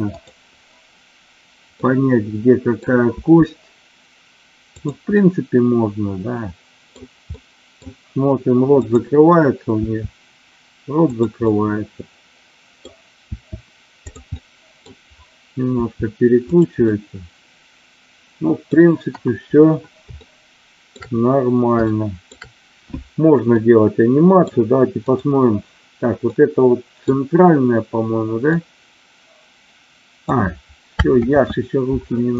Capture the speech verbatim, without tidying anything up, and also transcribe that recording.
понять, где какая кость. Ну, в принципе, можно, да. Смотрим, рот закрывается у нее. Рот закрывается. Немножко перекручивается. Ну, в принципе, все нормально. Можно делать анимацию. Давайте посмотрим. Так, вот это вот центральная, по-моему, да? А, все, я ж еще руки не